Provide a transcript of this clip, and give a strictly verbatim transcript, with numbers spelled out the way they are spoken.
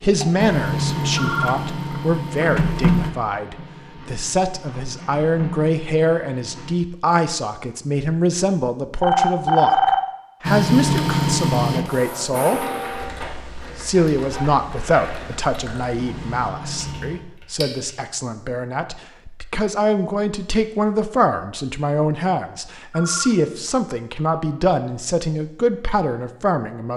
His manners, she thought, were very dignified. The set of his iron-gray hair and his deep eye sockets made him resemble the portrait of Locke. "Has Mister Casaubon a great soul?" Celia was not without a touch of naive malice, said this excellent baronet, "because I am going to take one of the farms into my own hands, and see if something cannot be done in setting a good pattern of farming among